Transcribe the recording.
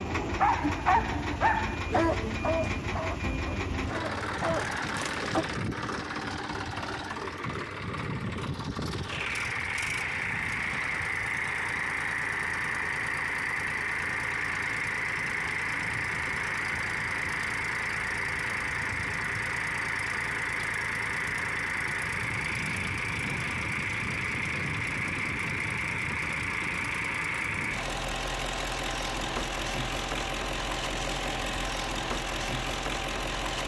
(no speech)